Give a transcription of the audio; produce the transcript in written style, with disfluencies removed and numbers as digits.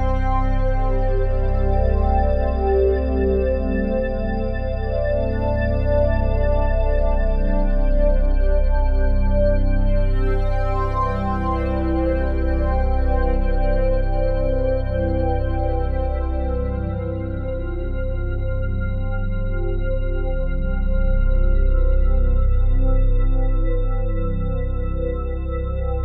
(no speech)